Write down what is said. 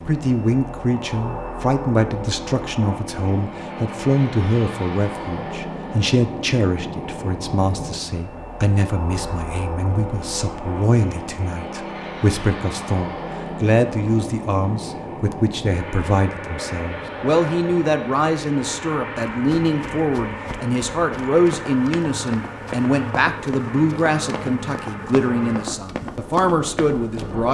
Pretty winged creature, frightened by the destruction of its home, had flown to her for refuge, and she had cherished it for its master's sake. "I never miss my aim, and we will sup royally tonight," whispered Gaston, glad to use the arms with which they had provided themselves. Well he knew that rise in the stirrup, that leaning forward, and his heart rose in unison and went back to the bluegrass of Kentucky glittering in the sun. The farmer stood with his broad